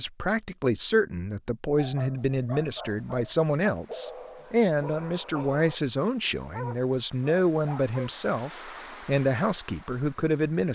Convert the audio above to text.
was practically certain that the poison had been administered by someone else, and on Mr. Weiss's own showing, there was no one but himself and a housekeeper who could have administered